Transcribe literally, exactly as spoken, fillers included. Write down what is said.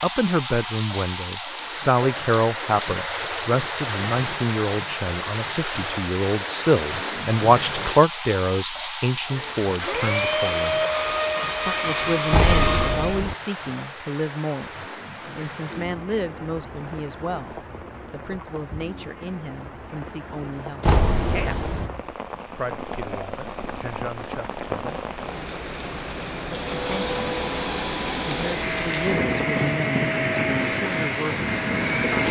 Up in her bedroom window, Sally Carrol Happer rested her nineteen-year-old chin on a fifty-two-year-old sill and watched Clark Darrow's ancient Ford turn the corner. That which lives in man is always seeking to live more, and since man lives most when he is well, the principle of nature in him can seek only health. "Cat!" cried Peter Rabbit, and Johnny Chuck together. Attention! Comparatively little will be known as to the interior workings of the process